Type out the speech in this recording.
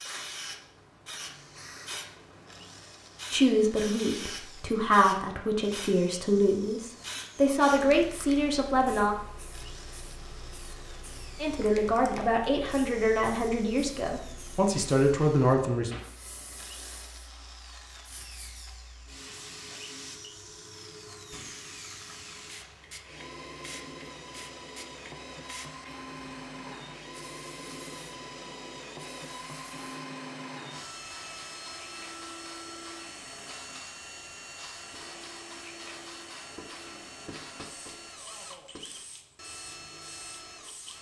Choose but a week to have that which it fears to lose. They saw the great cedars of Lebanon planted in the garden about 800 or 900 years ago. Once he started toward the north and